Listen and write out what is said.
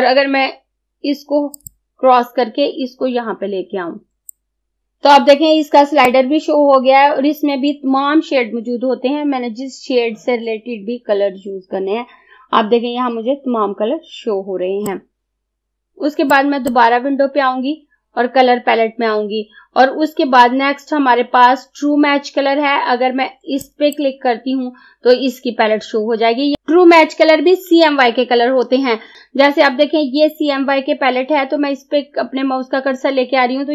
अगर मैं इसको क्रॉस करके इसको यहाँ पे लेके आऊं तो आप देखें इसका स्लाइडर भी शो हो गया है और इसमें भी तमाम शेड मौजूद होते हैं। मैंने जिस शेड से रिलेटेड भी कलर यूज करने हैं, आप देखें यहाँ मुझे तमाम कलर शो हो रहे हैं। उसके बाद मैं दोबारा विंडो पे आऊंगी और कलर पैलेट में आऊंगी और उसके बाद नेक्स्ट हमारे पास ट्रू मैच कलर है। अगर मैं इस पे क्लिक करती हूँ तो इसकी पैलेट शो हो जाएगी। ट्रू मैच कलर भी CMY के कलर होते हैं। जैसे आप देखें ये CMY के पैलेट है, तो मैं इस पे अपने माउस का कर्सर लेके आ रही हूँ तो